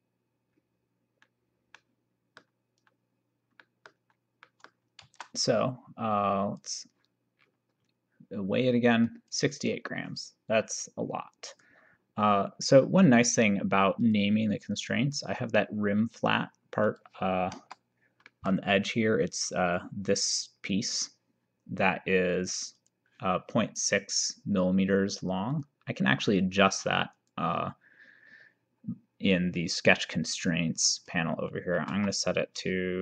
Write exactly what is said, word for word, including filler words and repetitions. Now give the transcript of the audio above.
So uh, let's weigh it again, sixty-eight grams. That's a lot. Uh, so one nice thing about naming the constraints, I have that rim flat part uh, on the edge here. It's uh, this piece that is uh, zero point six millimeters long. I can actually adjust that uh, in the sketch constraints panel over here. I'm going to set it to